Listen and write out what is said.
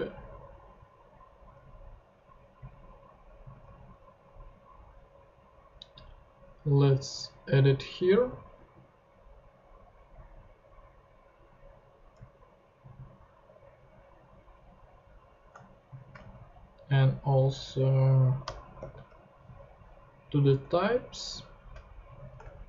Let's add it here. And also to the types.